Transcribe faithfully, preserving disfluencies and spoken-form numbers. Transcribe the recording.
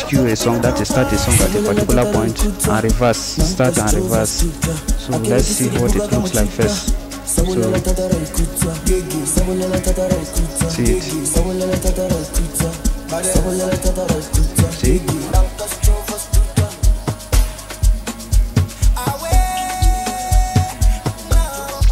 cue a song, that is start a song at a particular point and reverse, start and reverse. So let's see what it looks like first. So see it. See?